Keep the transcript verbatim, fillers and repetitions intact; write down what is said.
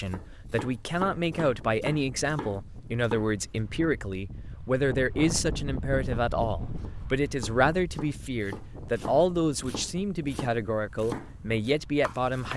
that we cannot make out by any example, in other words, empirically, whether there is such an imperative at all, but it is rather to be feared that all those which seem to be categorical may yet be at bottom